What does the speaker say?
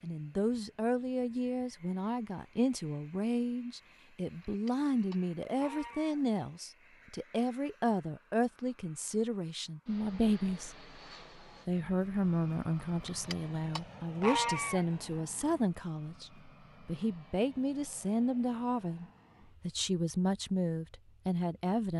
And in those earlier years, when I got into a rage, it blinded me to everything else, to every other earthly consideration. My babies. They heard her murmur unconsciously aloud. I wished to send him to a southern college, but he begged me to send him to Harvard. That she was much moved, and had evidently